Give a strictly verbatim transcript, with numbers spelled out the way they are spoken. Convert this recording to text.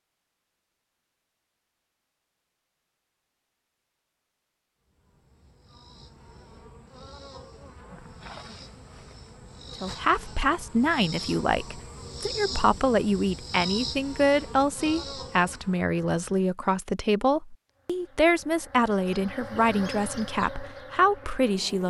Till half past nine, if you like. Doesn't your papa let you eat anything good, Elsie? Asked Mary Leslie across the table. There's Miss Adelaide in her riding dress and cap. How pretty she looks.